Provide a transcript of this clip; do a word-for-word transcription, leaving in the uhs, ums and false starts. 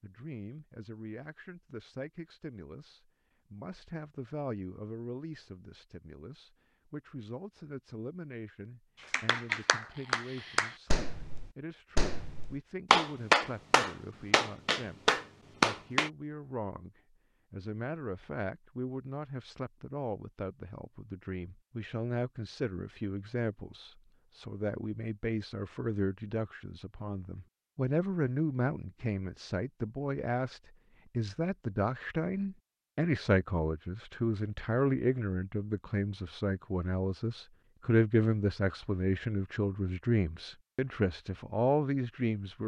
The dream, as a reaction to the psychic stimulus, must have the value of a release of this stimulus, which results in its elimination and in the continuation of sleep. It is true, we think we would have slept better if we had not dreamt, but here we are wrong. As a matter of fact, we would not have slept at all without the help of the dream. We shall now consider a few examples, so that we may base our further deductions upon them. Whenever a new mountain came in sight, the boy asked, "Is that the Dachstein?" Any psychologist who is entirely ignorant of the claims of psychoanalysis could have given this explanation of children's dreams. Interest if all these dreams were